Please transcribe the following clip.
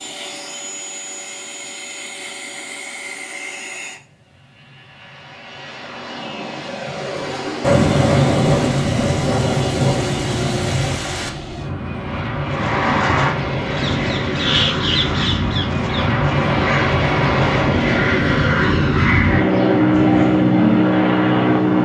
(no speech)